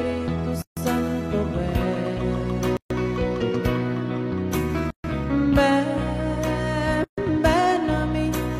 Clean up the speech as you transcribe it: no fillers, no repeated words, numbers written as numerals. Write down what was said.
(no speech)